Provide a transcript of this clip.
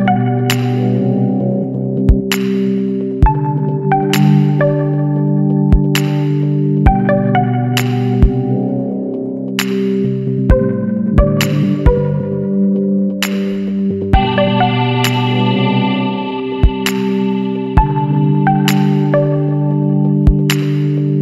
(no speech)